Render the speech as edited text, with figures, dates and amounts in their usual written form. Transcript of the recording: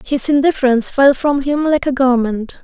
His indifference fell from him like a garment.